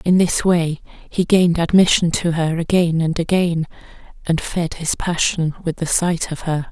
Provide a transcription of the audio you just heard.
In this way he gained admission to her again and again, and fed his passion with the sight of her.